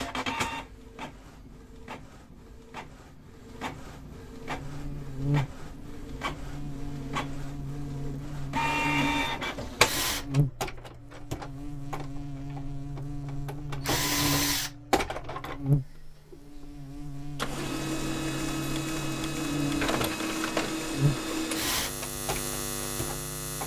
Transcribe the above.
(no speech)